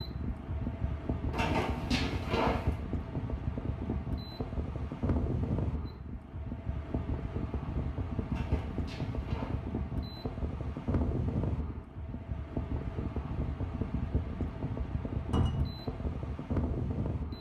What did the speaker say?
(no speech)